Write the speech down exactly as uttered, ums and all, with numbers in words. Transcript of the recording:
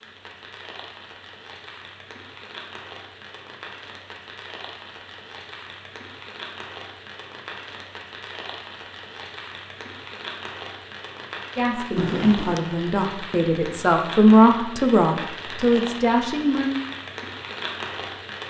Gasping and puddling dock faded itself from rock to rock till its dashing moon